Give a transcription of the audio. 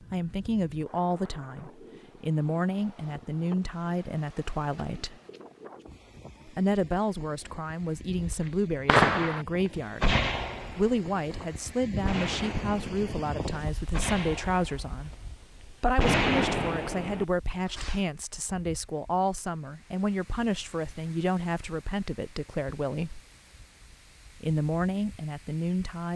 I am thinking of you all the time, in the morning and at the noontide and at the twilight. Annetta Bell's worst crime was eating some blueberries that grew in the graveyard. Willie White had slid down the sheep house roof a lot of times with his Sunday trousers on. But I was punished for it because I had to wear patched pants to Sunday school all summer, and when you're punished for a thing, you don't have to repent of it, declared Willie. In the morning and at the noontide